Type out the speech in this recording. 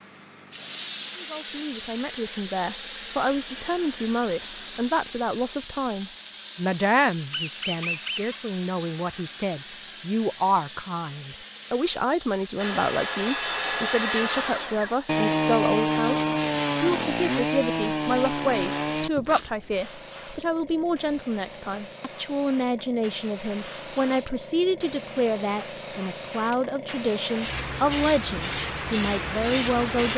It was after me that I met with him there, for I was determined to be married, and that without loss of time. Madame, he stammered, scarcely knowing what he said, you are kind. I wish I'd money to run about like you, instead of being shut up forever in this dull old house. You will forgive this liberty, my rough ways, too abrupt I fear, but I will be more gentle next time. Actual imagination of him, when I proceeded to declare that, in a cloud of tradition, of legend, he might very well go